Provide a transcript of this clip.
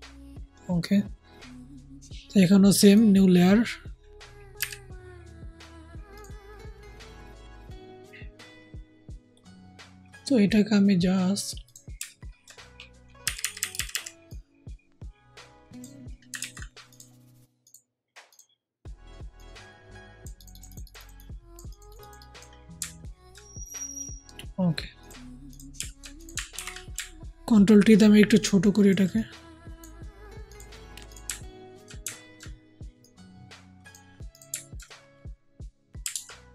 ওকে, তো এখানেও same new layer, তো এটাকে আমি জাস্ট ওকে কন্ট্রোল টিতে আমি একটু ছোট করি এটাকে,